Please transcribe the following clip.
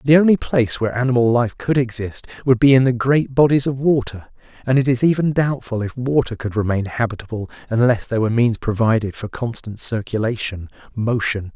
The only place where animal life could exist would be in the great bodies of water, and it is even doubtful if water could remain habitable unless there were means provided for constant circulation, motion,